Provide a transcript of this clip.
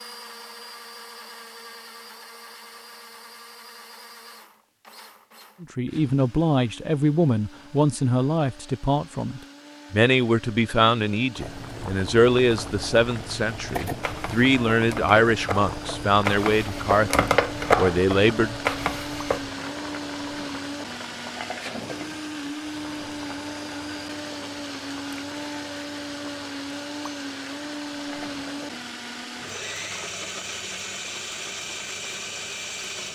Even obliged every woman once in her life to depart from it. Many were to be found in Egypt, and as early as the 7th century, 3 learned Irish monks found their way to Carthage, where they labored.